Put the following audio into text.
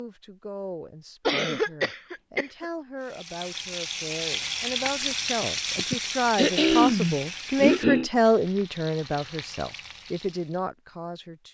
to go and spank her and tell her about her affairs and about herself, and to strive, if possible, to make her tell in return about herself, if it did not cause her